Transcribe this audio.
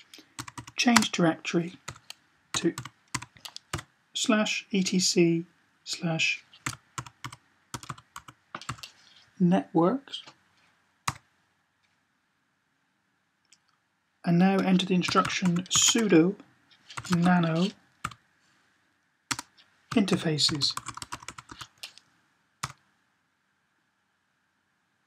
change directory to /etc/networks, and now enter the instruction sudo nano interfaces.